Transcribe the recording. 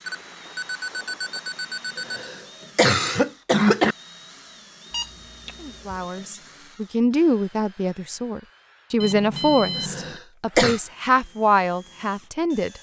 Flowers. We can do without the other sort. She was in a forest, a place half wild, half tended.